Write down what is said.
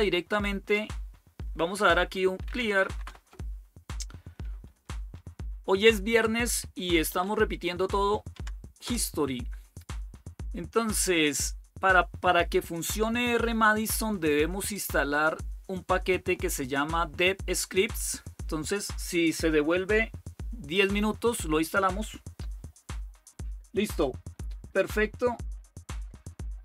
directamente vamos a dar aquí un clear. Hoy es viernes y estamos repitiendo todo history. Entonces, para que funcione RMadison debemos instalar un paquete que se llama DevScripts. Entonces, si se devuelve 10 minutos, lo instalamos. Listo, perfecto.